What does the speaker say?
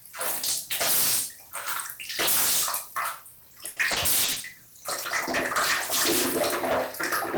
(no speech)